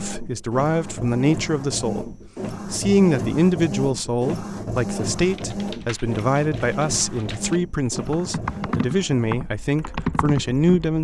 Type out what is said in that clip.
life is derived from the nature of the soul, seeing that the individual soul, like the state, has been divided by us into 3 principles. The division may, I think, furnish a new demonstration